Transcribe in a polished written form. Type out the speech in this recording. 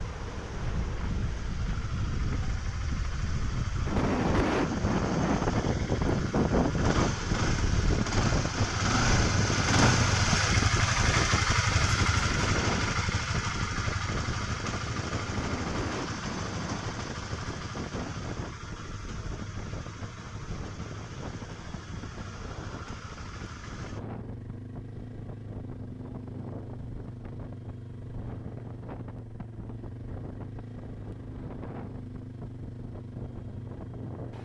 (no speech)